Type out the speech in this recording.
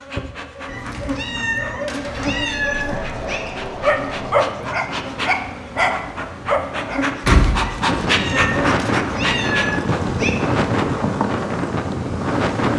(no speech)